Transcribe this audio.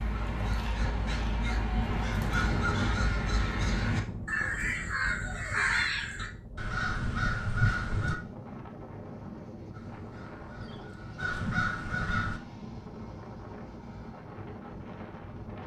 (no speech)